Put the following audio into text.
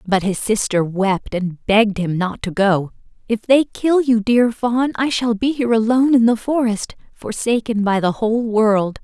But his sister wept and begged him not to go. "If they kill you, dear fawn, I shall be here alone in the forest, forsaken by the whole world."